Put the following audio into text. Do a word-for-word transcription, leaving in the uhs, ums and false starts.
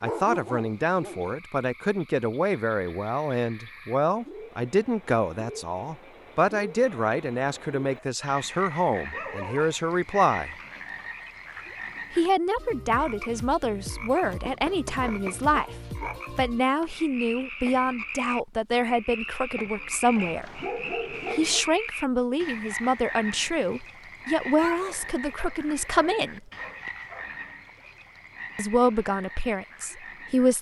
I thought of running down for it, but I couldn't get away very well, and, well, I didn't go, that's all. But I did write and ask her to make this house her home, and here is her reply. He had never doubted his mother's word at any time in his life, but now he knew beyond doubt that there had been crooked work somewhere. He shrank from believing his mother untrue, yet where else could the crookedness come in? His woebegone appearance, he was